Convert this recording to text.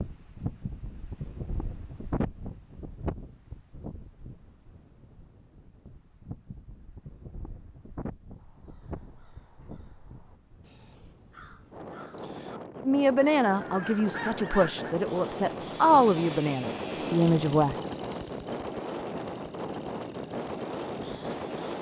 Give me a banana. I'll give you such a push that it will upset all of you bananas. The image of Wack.